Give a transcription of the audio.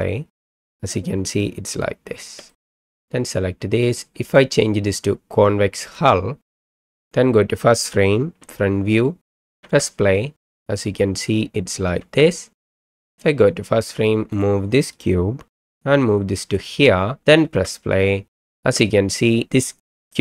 Okay, as you can see, it's like this. Then select this. If I change this to convex hull, then go to first frame, front view, press play. As you can see, it's like this. If I go to first frame, move this cube and move this to here, then press play. As you can see, this